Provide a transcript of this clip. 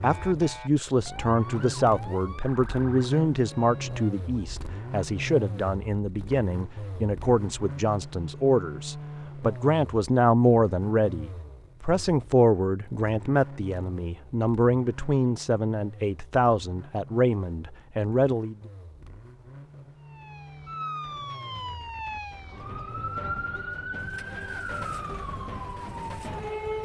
After this useless turn to the southward, Pemberton resumed his march to the east, as he should have done in the beginning, in accordance with Johnston's orders. But Grant was now more than ready. Pressing forward, Grant met the enemy, numbering between 7,000 and 8,000 at Raymond, and readily